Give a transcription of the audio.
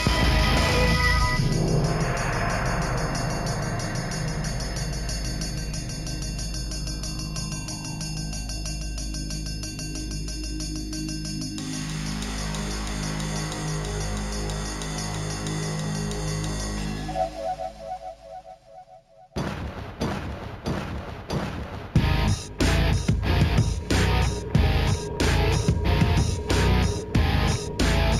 (no speech)